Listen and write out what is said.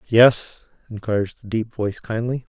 Yes, encouraged the deep voice kindly.